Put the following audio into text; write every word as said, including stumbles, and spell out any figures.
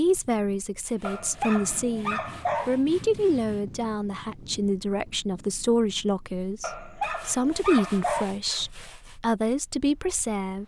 These various exhibits from the sea were immediately lowered down the hatch in the direction of the storage lockers, some to be eaten fresh, others to be preserved.